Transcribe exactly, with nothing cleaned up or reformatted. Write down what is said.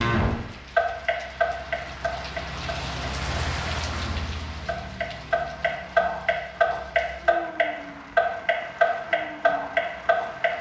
(no speech)